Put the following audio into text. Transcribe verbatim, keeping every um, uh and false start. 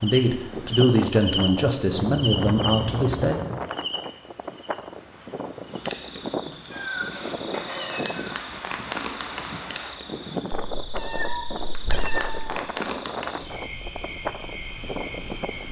Indeed, to do these gentlemen justice, many of them are to this day.